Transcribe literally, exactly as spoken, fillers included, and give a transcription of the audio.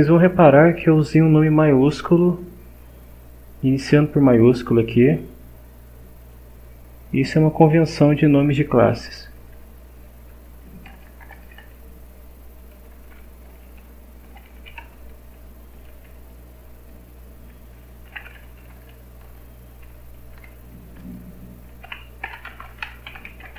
Vocês vão reparar que eu usei um nome maiúsculo, iniciando por maiúsculo aqui. Isso é uma convenção de nomes de classes.